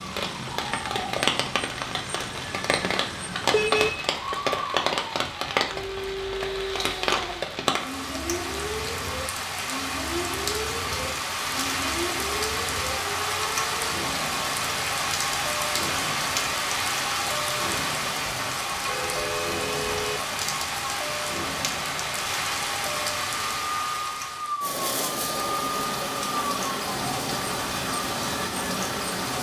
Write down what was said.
(no speech)